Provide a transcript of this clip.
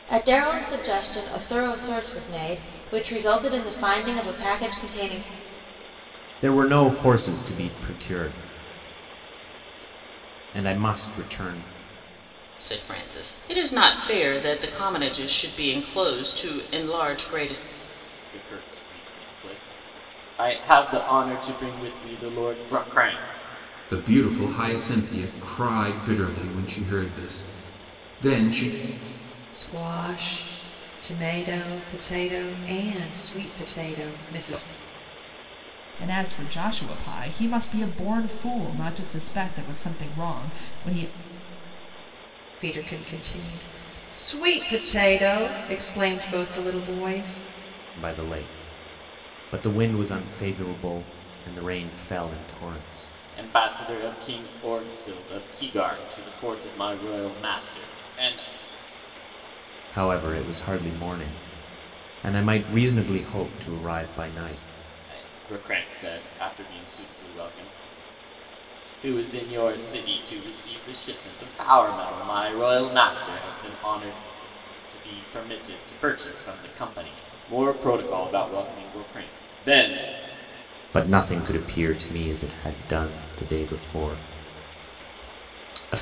At Darrell's suggestion a thorough search was made, which resulted in the finding of a package containing... There were no horses to be procured, and I must return, said Francis. It is not fair that the commonages should be enclosed to enlarge great... I have the honor to bring with me the Lord Crane. The beautiful Hyacinthia cried bitterly when she heard this. Then she... Squash, tomato, potato, and sweet potato, Mrs. And as for Joshua Pye, he must be a born fool not to suspect there was something wrong when he... Peterkin continued. Sweet potato, exclaimed both the little boys. By the lake. But the wind was unfavorable, and the rain fell in torrents. Ambassador of King Orgsild of Kegar to the court of my royal master, and... However, it was hardly morning, and I might reasonably hope to arrive by night. Vercrank said, after being suitably welcomed. Who is in your city to receive the shipment of power metal my royal master has been honored to be permitted to purchase from the company. More protocol about welcoming Vercrank. Then... But nothing could appear to me as it had done the day before.